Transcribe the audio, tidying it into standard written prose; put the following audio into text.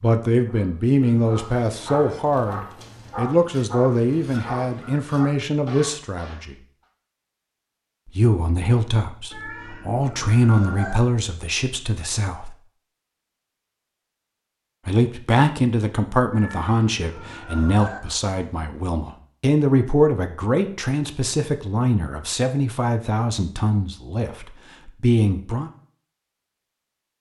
But they've been beaming those paths so hard, it looks as though they even had information of this strategy. You on the hilltops, all train on the repellers of the ships to the south. I leaped back into the compartment of the Han ship and knelt beside my Wilma. Came the report of a great Trans-Pacific liner of 75,000 tons lift being brought